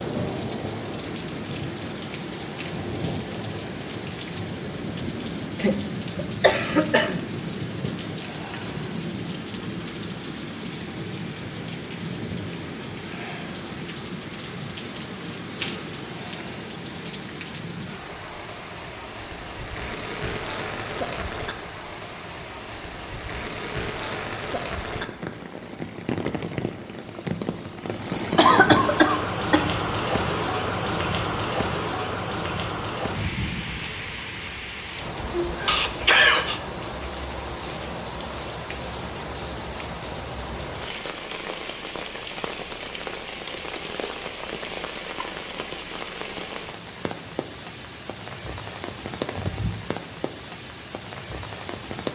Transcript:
(no speech)